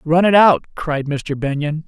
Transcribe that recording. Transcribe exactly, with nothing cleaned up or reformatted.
"Run it out!" cried Mister Benyon.